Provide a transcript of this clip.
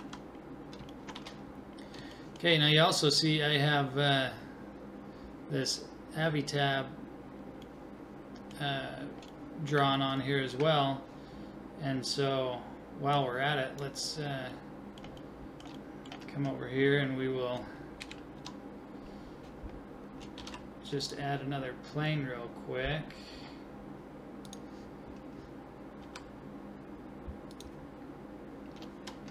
Okay, now you also see I have this Avitab drawn on here as well, and so while we're at it, let's come over here and we will just add another plane real quick.